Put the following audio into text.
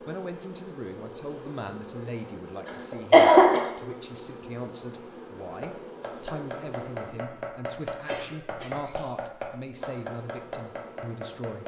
When I went into the room, I told the man that a lady would like to see him, to which he simply answered, "Why?" Time was everything with him, and swift action on our part may save another victim he will destroy.